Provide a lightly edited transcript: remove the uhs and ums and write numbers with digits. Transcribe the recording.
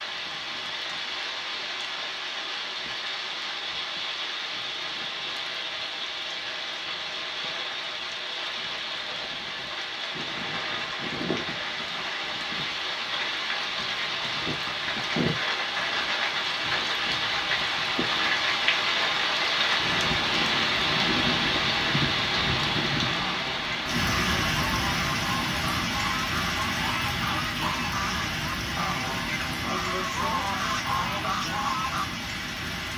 (no speech)